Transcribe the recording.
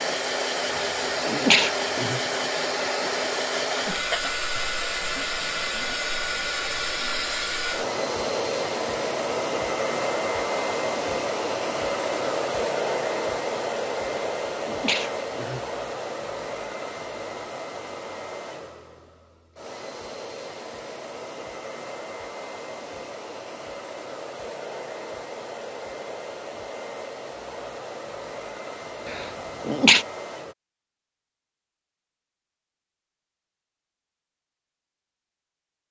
(no speech)